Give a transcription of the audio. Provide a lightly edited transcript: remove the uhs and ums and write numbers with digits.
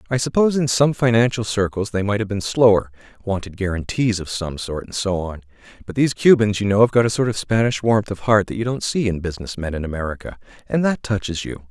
I suppose in some financial circles they might have been slower, wanted guarantees of some sort and so on. But these Cubans, you know, have got a sort of Spanish warmth of heart that you don't see in businessmen in America, and that touches you.